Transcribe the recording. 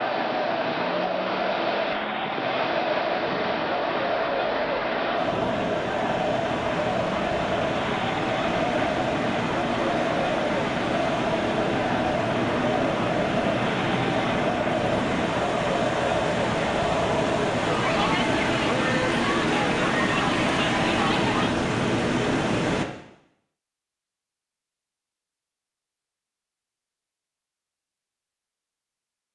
(no speech)